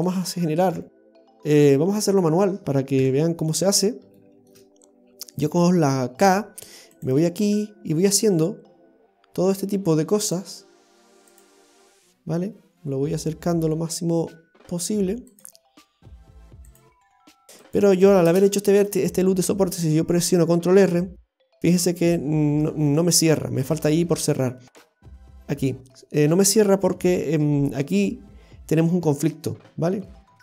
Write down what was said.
vamos a generar, vamos a hacerlo manual para que vean cómo se hace. Yo con la K me voy aquí y voy haciendo todo este tipo de cosas, ¿vale? Lo voy acercando lo máximo posible. Pero yo al haber hecho este loop de soporte, si yo presiono Control R, fíjense que no me cierra, me falta ahí por cerrar. Aquí, no me cierra porque aquí tenemos un conflicto, ¿vale?